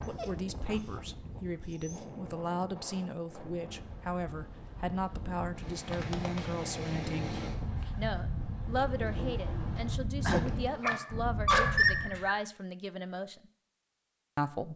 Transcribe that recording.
"What were these papers?" he repeated, with a loud, obscene oath which, however, had not the power to disturb the young girl's serenity. "No. Love it or hate it, and shall do so with the utmost love or hatred that can arise from the given emotion." Baffled,